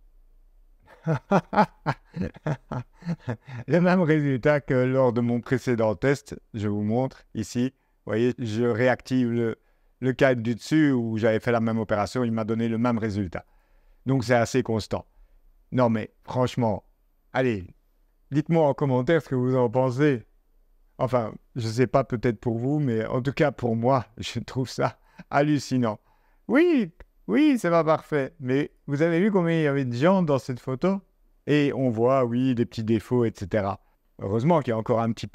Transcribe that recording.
Le même résultat que lors de mon précédent test. Je vous montre ici. Vous voyez, je réactive le cadre du dessus où j'avais fait la même opération. Il m'a donné le même résultat. Donc, c'est assez constant. Non, mais franchement, allez, dites-moi en commentaire ce que vous en pensez. Enfin, je ne sais pas peut-être pour vous, mais en tout cas pour moi, je trouve ça hallucinant. Oui, c'est pas parfait. Mais vous avez vu combien il y avait de gens dans cette photo? Et on voit, oui, des petits défauts, etc. Heureusement qu'il y a encore un petit